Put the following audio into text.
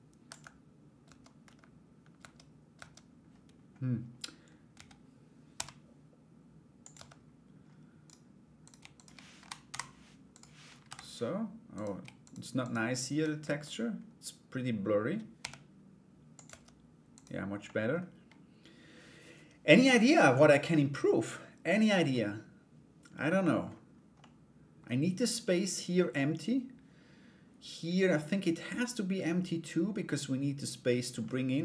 So, oh, it's not nice here, the texture. It's pretty blurry. Yeah, much better. Any idea what I can improve? Any idea? I don't know. I need the space here empty. Here, I think it has to be empty too, because we need the space to bring in